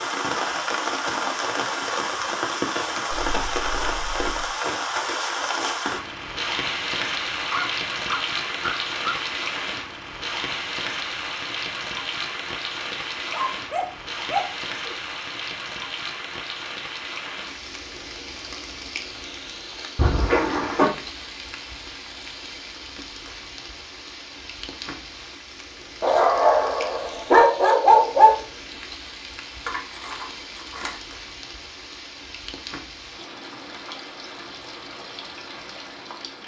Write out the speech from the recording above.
(no speech)